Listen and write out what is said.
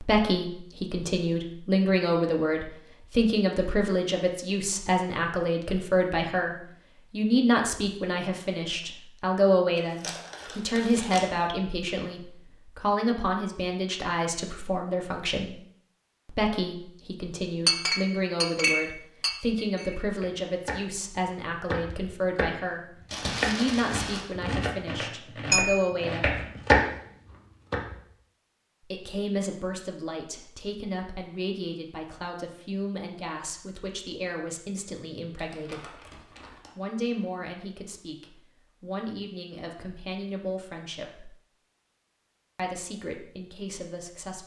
Becky, he continued, lingering over the word, thinking of the privilege of its use as an accolade conferred by her. You need not speak when I have finished. I'll go away then. He turned his head about impatiently, calling upon his bandaged eyes to perform their function. Becky, he continued, lingering over the word, thinking of the privilege of its use as an accolade conferred by her. You need not speak when I have finished. I'll go away then. It came as a burst of light, taken up and radiated by clouds of fume and gas with which the air was instantly impregnated. One day more and he could speak, one evening of companionable friendship. By the secret in case of the successful